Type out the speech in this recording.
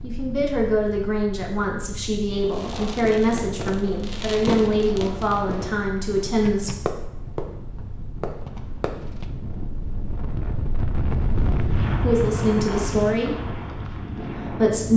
You can bid her go to the Grange at once, if she be able, and carry a message from me, that our young lady will fall in time to attend the who is listening to the story. But